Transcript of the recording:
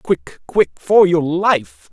Quick, quick, for your life!